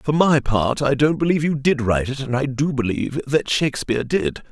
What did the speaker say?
For my part, I don't believe you did write it, and I do believe that Shakespeare did.